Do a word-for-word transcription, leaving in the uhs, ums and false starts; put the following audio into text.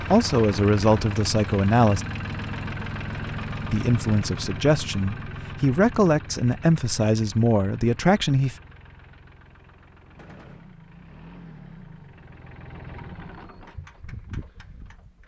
Also, as a result of the psychoanalysis, the influence of suggestion, he recollects and emphasizes more the attraction he